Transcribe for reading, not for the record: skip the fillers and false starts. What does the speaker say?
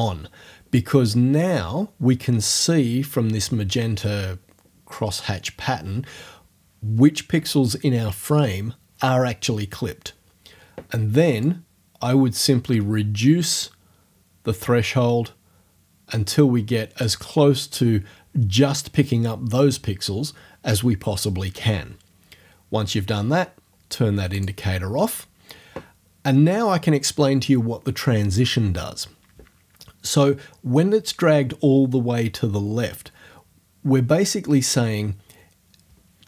on, because now we can see from this magenta crosshatch pattern which pixels in our frame are actually clipped. And then I would simply reduce the threshold until we get as close to just picking up those pixels as we possibly can. Once you've done that, turn that indicator off. And now I can explain to you what the transition does. So when it's dragged all the way to the left, we're basically saying